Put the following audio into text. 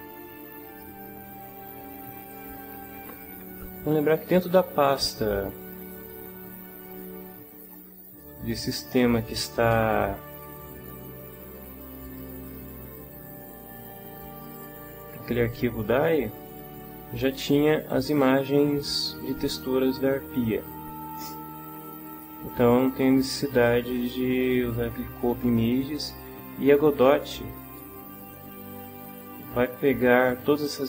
Vou lembrar que dentro da pasta de sistema que está aquele arquivo DAI, já tinha as imagens de texturas da Arpia. Então não tem necessidade de usar aquele Copy Images, e a Godot vai pegar todas essas